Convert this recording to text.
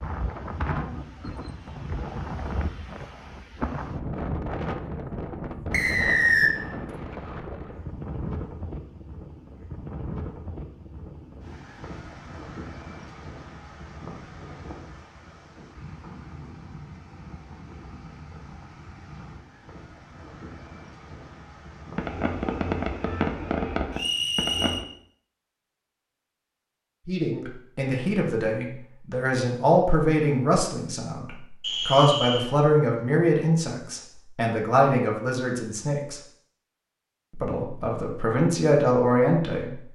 Heating. In the heat of the day, there is an all-pervading rustling sound, caused by the fluttering of myriad insects and the gliding of lizards and snakes. Capital of the Provincia del Oriente,